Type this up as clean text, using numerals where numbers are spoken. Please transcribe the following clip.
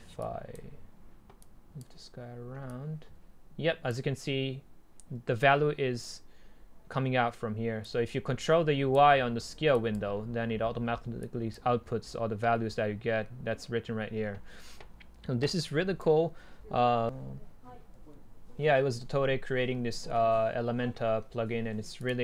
if I move this guy around, yep, as you can see, the value is coming out from here. So if you control the UI on the scale window, then it automatically outputs all the values that you get that's written right here. So this is really cool. Yeah, it was Tode creating this Elementor plugin, and it's really